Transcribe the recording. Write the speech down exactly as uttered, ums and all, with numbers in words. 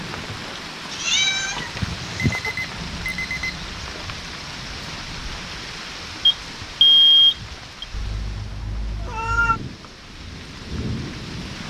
(no speech)